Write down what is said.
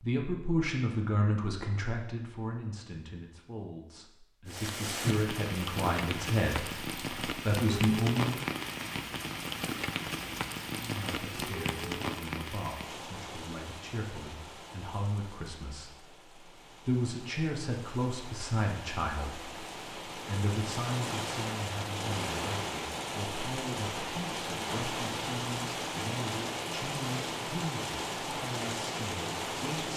The upper portion of the garment was contracted for an instant in its folds, as if the spirit had inclined its head. That was the only... cheerfully and hung with Christmas. There was a chair set close beside the child, and there were signs of someone having been away, with all the heaps of rusty stones, nails, chains, hinges, iron steel,